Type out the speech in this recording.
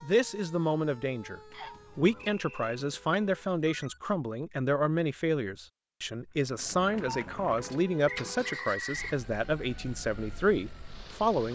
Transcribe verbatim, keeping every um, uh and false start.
This is the moment of danger. Weak enterprises find their foundations crumbling and there are many failures. Is assigned as a cause leading up to such a crisis as that of eighteen seventy-three, following